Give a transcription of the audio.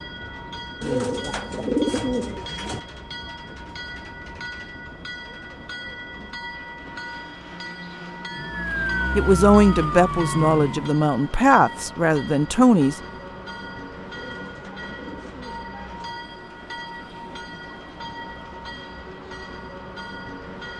It was owing to Beppel's knowledge of the mountain paths rather than Tony's